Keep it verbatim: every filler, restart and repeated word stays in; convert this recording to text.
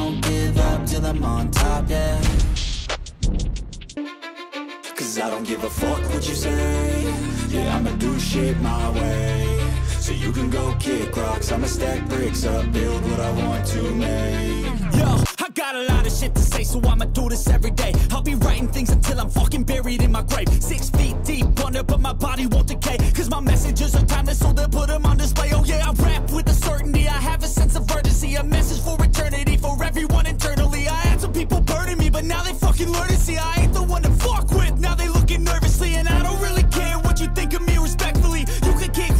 Don't give up till I'm on top, yeah. Cause I don't give a fuck what you say. Yeah, I'ma do shit my way. So you can go kick rocks, I'ma stack bricks up, build what I want to make. Yo, I got a lot of shit to say, so I'ma do this every day. I'll be writing things until I'm fucking buried in my grave. Six feet deep under, but my body won't decay. Cause my messages are timeless, so they'll put them on display. Oh yeah, I rap with a certainty, I have a sense of urgency. A message for eternity, for everyone internally. I had some people burning me, but now they fucking learn to see I ain't the one to fuck with. Now they looking nervously, and I don't really care what you think of me respectfully. You can kick